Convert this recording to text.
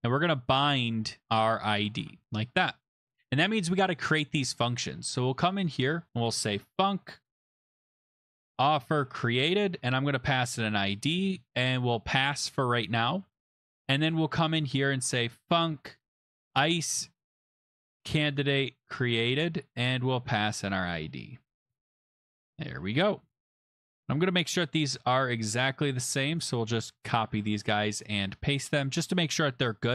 and we're going to bind our ID like that. And that means we got to create these functions. So we'll come in here and we'll say func offer created, and I'm going to pass it an ID, and we'll pass for right now. And then we'll come in here and say func ICE candidate created, and we'll pass in our ID. There we go. I'm going to make sure that these are exactly the same. So we'll just copy these guys and paste them just to make sure that they're good.